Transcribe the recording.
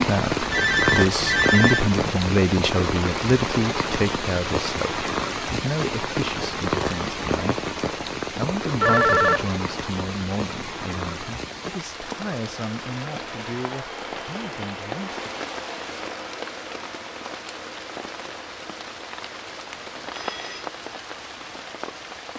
this independent young lady shall be at liberty to take care of herself. She's no officious independence, you know. I want to invite her to join us tomorrow morning, Veronica. It is tiresome enough to do what I don't want to.